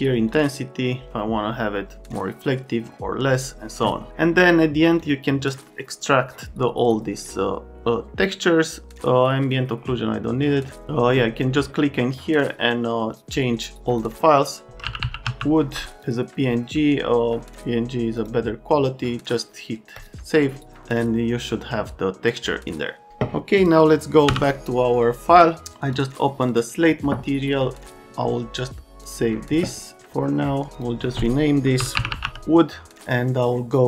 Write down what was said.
here intensity, if I want to have it more reflective or less, and so on. And then at the end you can just extract all these textures. Ambient occlusion, I don't need it. Yeah, I can just click in here and change all the files. Wood as a PNG, PNG is a better quality, just hit save and you should have the texture in there. Okay, now let's go back to our file. I just opened the slate material. I will just save this for now. We'll just rename this wood and I will go